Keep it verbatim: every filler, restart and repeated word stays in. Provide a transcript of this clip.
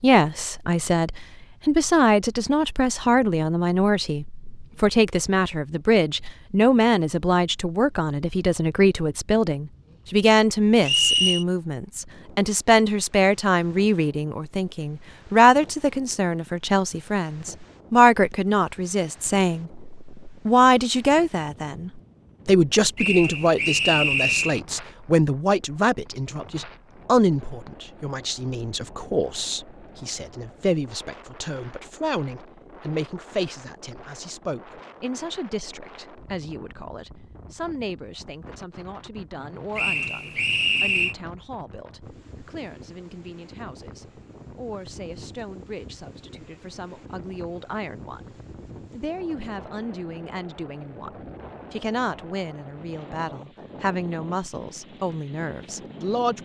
"Yes," I said, "and besides, it does not press hardly on the minority. For take this matter of the bridge, no man is obliged to work on it if he doesn't agree to its building." She began to miss new movements, and to spend her spare time rereading or thinking, rather to the concern of her Chelsea friends. Margaret could not resist saying, "Why did you go there, then?" They were just beginning to write this down on their slates, when the White Rabbit interrupted. "Unimportant, Your Majesty means, of course," he said in a very respectful tone, but frowning and making faces at him as he spoke. "In such a district, as you would call it, some neighbours think that something ought to be done or undone. A new town hall built, clearance of inconvenient houses, or, say, a stone bridge substituted for some ugly old iron one. There you have undoing and doing in one. She cannot win in a real battle, having no muscles, only nerves." The large